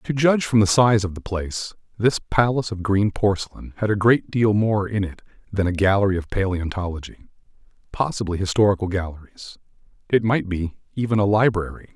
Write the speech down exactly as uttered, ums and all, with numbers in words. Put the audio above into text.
To judge from the size of the place, this palace of green porcelain had a great deal more in it than a gallery of paleontology, possibly historical galleries. It might be even a library.